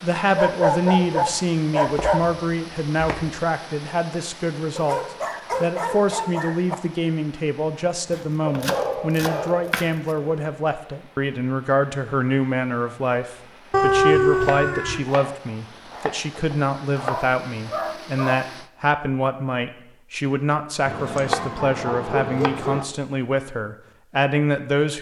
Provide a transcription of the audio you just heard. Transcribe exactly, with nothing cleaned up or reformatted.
The habit or the need of seeing me, which Marguerite had now contracted, had this good result, that it forced me to leave the gaming table just at the moment when an adroit gambler would have left it. In regard to her new manner of life, but she had replied that she loved me, that she could not live without me, and that, happen what might, she would not sacrifice the pleasure of having me constantly with her, adding that those